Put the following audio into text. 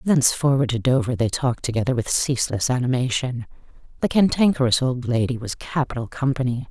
Thence forward to Dover they talked together with ceaseless animation. The cantankerous old lady was capital company.